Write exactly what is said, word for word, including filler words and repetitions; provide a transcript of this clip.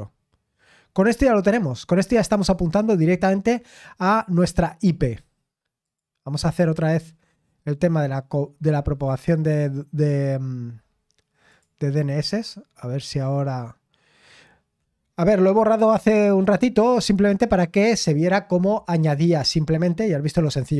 Con esto ya lo tenemos. Con esto ya estamos apuntando directamente a nuestra I P. Vamos a hacer otra vez el tema de la, de la propagación de, de, de D N S. A ver si ahora... A ver, lo he borrado hace un ratito simplemente para que se viera cómo añadía simplemente, y has visto lo sencillo